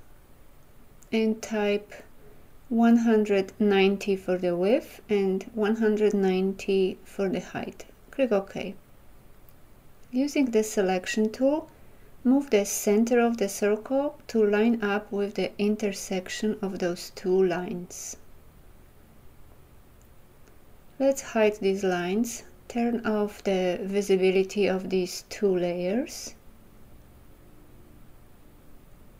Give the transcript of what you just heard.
and type 190 for the width and 190 for the height. Click OK. Using the selection tool, move the center of the circle to line up with the intersection of those two lines. Let's hide these lines. Turn off the visibility of these two layers.